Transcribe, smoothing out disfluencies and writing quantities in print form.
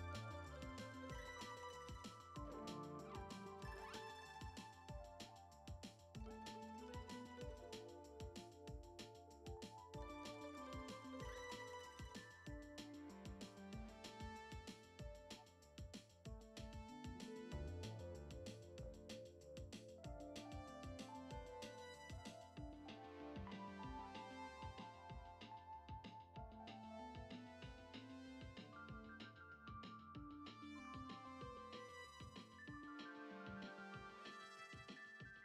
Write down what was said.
(no speech)